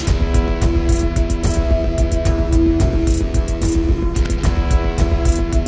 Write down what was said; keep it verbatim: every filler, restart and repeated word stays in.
(no speech)